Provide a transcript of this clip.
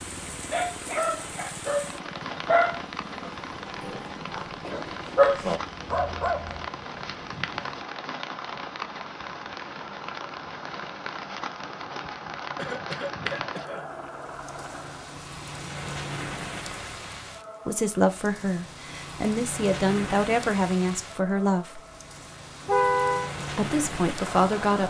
Was his love for her, and this he had done without ever having asked for her love. At this point the father got up